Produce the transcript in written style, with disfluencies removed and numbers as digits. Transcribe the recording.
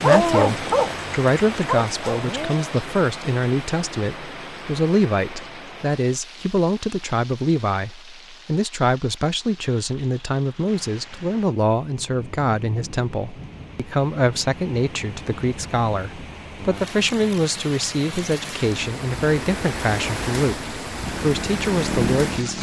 Matthew, the writer of the Gospel, which comes the first in our New Testament, was a Levite. That is, he belonged to the tribe of Levi, and this tribe was specially chosen in the time of Moses to learn the law and serve God in his temple, become of second nature to the Greek scholar. But the fisherman was to receive his education in a very different fashion from Luke, for his teacher was the Lord Jesus